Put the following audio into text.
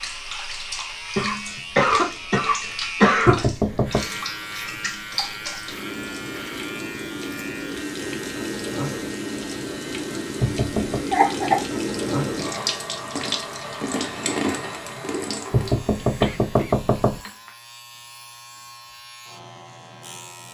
(no speech)